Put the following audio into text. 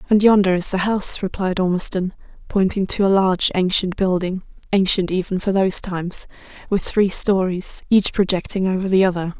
"And yonder is the house," replied Ormiston, pointing to a large ancient building, ancient even for those times, with 3 stories, each projecting over the other.